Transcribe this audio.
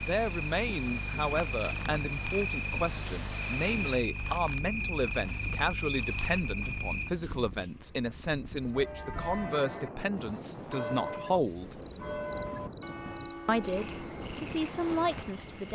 There remains, however, an important question, namely, are mental events causally dependent upon physical events in a sense in which the converse dependence does not hold? I did, to see some likeness to the